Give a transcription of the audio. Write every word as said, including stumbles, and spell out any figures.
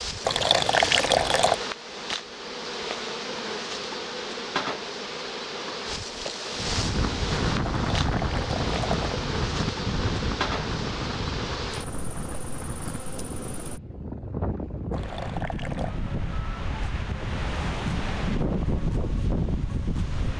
(no speech)